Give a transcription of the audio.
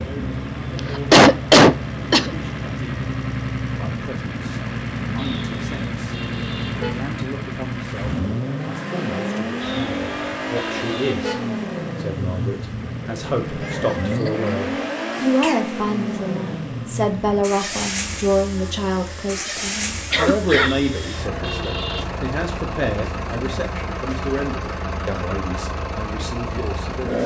Among the two saints, he began to look upon himself as almost to become what she is," said Margaret, as Hope stopped for a word. "You are a fine little man," said Bellerophon, drawing the child closer to him. "However it may be," said Hester, "he has prepared a reception for Mr Enderby. Young ladies may receive your civilities."